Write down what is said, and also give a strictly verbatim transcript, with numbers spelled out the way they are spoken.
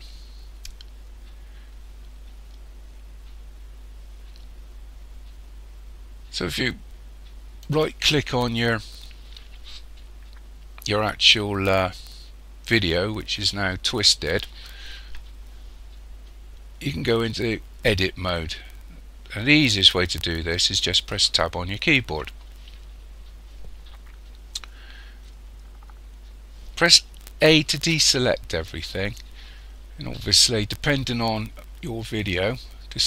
So if you right click on your your actual uh, video, which is now twisted, you can go into edit mode, and the easiest way to do this is just press tab on your keyboard. Press A to deselect everything, and obviously depending on your video,